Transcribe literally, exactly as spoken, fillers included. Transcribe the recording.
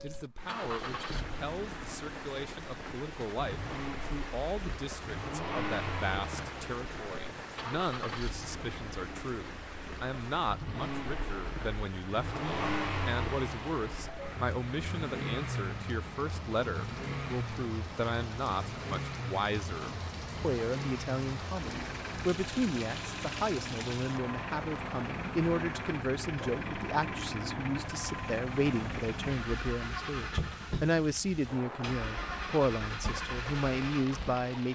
It is the power which impels the circulation of political life through all the districts of that vast territory. None of your suspicions are true. I am not much richer than when you left me, and what is worse, my omission of an answer to your first letter will prove that I am not much wiser. Player of the Italian comedy, where between the acts the highest noblemen were in the habit of coming in order to converse and joke with the actresses who used to sit there waiting for their turn to appear on the stage, and I was seated near Camille, Coraline's sister, whom I amused by making